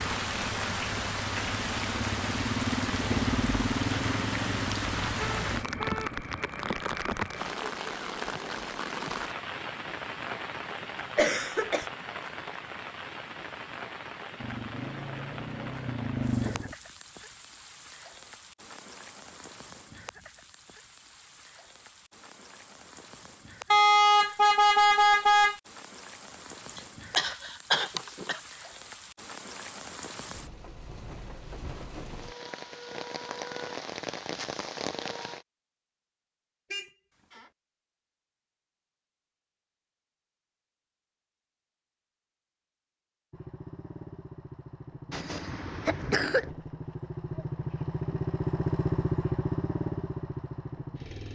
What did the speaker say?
(no speech)